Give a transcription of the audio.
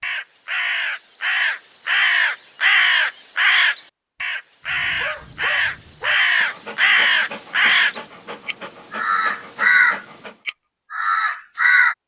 (no speech)